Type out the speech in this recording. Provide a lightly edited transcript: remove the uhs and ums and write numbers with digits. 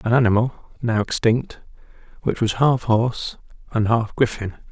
an animal now extinct, which was half horse and half griffin.